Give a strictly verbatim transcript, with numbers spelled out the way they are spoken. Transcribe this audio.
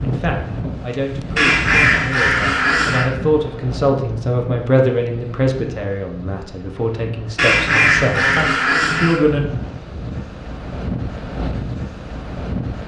In fact, I don't approve and I have thought of consulting some of my brethren in the presbyterial matter before taking steps myself.